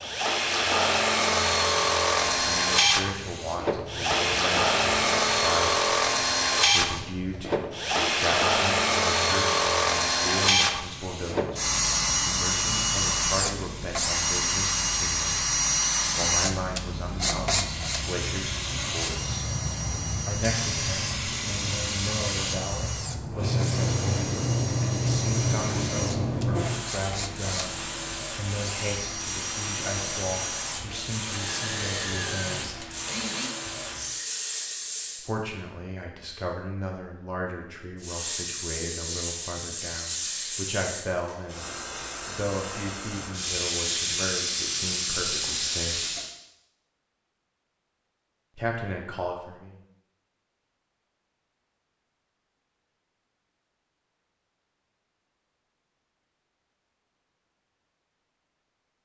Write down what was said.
spiritual want to bring deliverance and set aside. With a view to the establishment of a church and schooling at Principal Village, the merchant and his party were bent on business continually, while my mind was on the mountains, glaciers, and forests. Our next attempt, namely Morro Valley, was successful, and we soon found ourselves on firm, gravelly ground, and no haste to the huge ice wall which seemed to recede as we advanced. Fortunately, I discovered another, larger tree well situated a little farther down, which I felled, and though a few feet in the middle was submerged, it seemed perfectly safe. The captain had called for me.